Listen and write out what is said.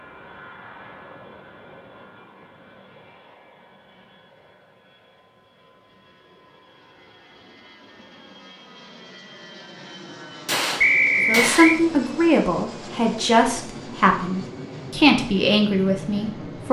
Though something agreeable had just happened. Can't be angry with me.